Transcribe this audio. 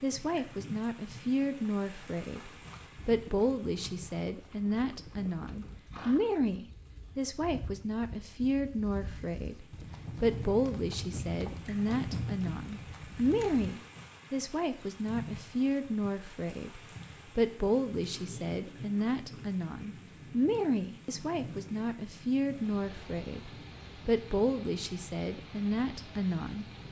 His wife was not afeared nor afraid, but boldly she said, and that anon, "Marry!" His wife was not afeared nor afraid, but boldly she said, and that anon, "Marry!" His wife was not afeared nor afraid, but boldly she said, and that anon, "Marry!" His wife was not afeared nor afraid, but boldly she said, and that anon,